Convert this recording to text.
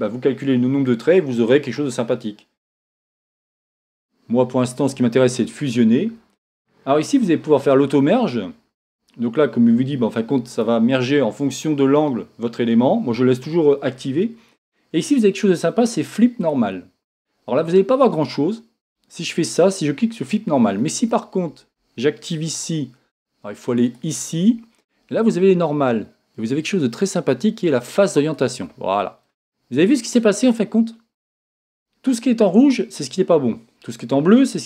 vous calculez le nombre de traits et vous aurez quelque chose de sympathique. Moi, pour l'instant, ce qui m'intéresse, c'est de fusionner. Alors ici, vous allez pouvoir faire l'auto-merge. Donc là, comme je vous dis, en fin de compte, ça va merger en fonction de l'angle votre élément. Moi, je le laisse toujours activé. Et ici, vous avez quelque chose de sympa, c'est flip normal. Alors là, vous n'allez pas voir grand-chose. Si je fais ça, si je clique sur flip normal. Mais si par contre, j'active ici, alors il faut aller ici. Et là, vous avez les normales. Et vous avez quelque chose de très sympathique qui est la phase d'orientation. Voilà. Vous avez vu ce qui s'est passé en fin de compte? Tout ce qui est en rouge, c'est ce qui n'est pas bon. Tout ce qui est en bleu, c'est ce